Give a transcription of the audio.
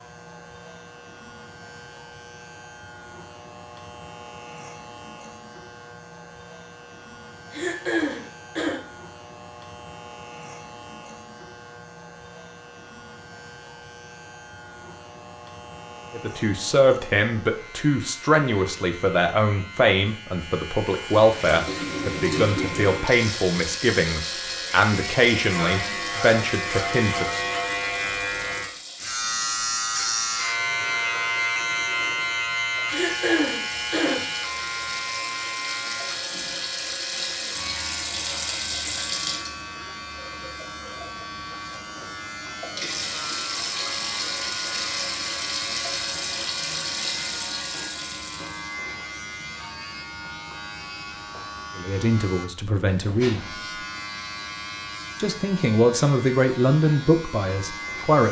The two served him, but too strenuously for their own fame and for the public welfare, had begun to feel painful misgivings, and occasionally ventured to hint at at intervals to prevent a read. Just thinking what some of the great London book buyers, Quaritch,